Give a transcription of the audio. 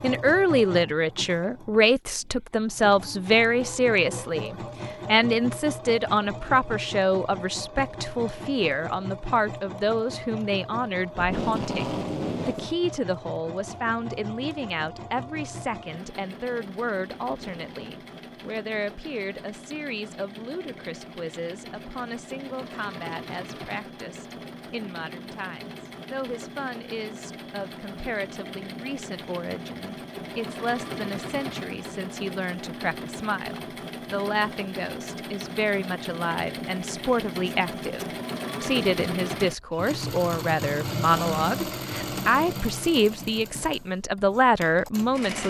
In early literature, wraiths took themselves very seriously and insisted on a proper show of respectful fear on the part of those whom they honored by haunting. The key to the whole was found in leaving out every second and third word alternately, where there appeared a series of ludicrous quizzes upon a single combat as practiced in modern times. Though his fun is of comparatively recent origin, it's less than a century since he learned to crack a smile. The laughing ghost is very much alive and sportively active. Seated in his discourse, or rather monologue, I perceived the excitement of the latter moments